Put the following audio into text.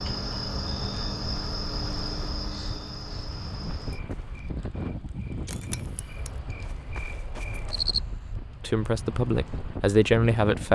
To impress the public, as they generally have it